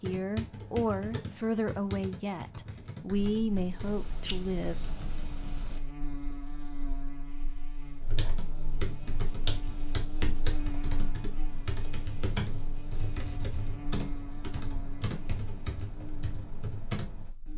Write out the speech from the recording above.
Here, or further away yet, we may hope to live.